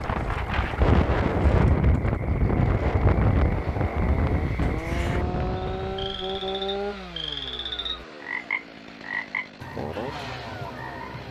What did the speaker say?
(no speech)